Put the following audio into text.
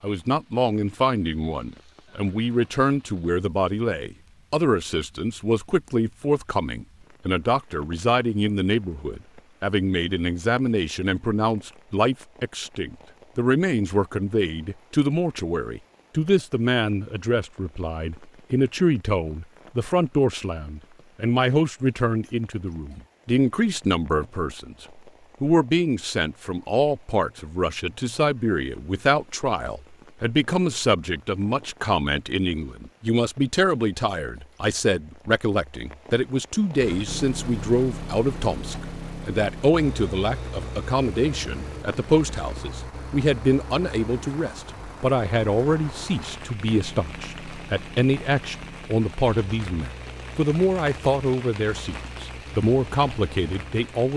I was not long in finding one, and we returned to where the body lay. Other assistance was quickly forthcoming, and a doctor residing in the neighborhood, having made an examination and pronounced life extinct. The remains were conveyed to the mortuary. To this the man addressed replied, in a cheery tone. The front door slammed, and my host returned into the room. The increased number of persons who were being sent from all parts of Russia to Siberia without trial had become a subject of much comment in England. "You must be terribly tired," I said, recollecting that it was 2 days since we drove out of Tomsk, and that owing to the lack of accommodation at the post houses, we had been unable to rest. But I had already ceased to be astonished at any action on the part of these men, for the more I thought over their secrets, the more complicated they always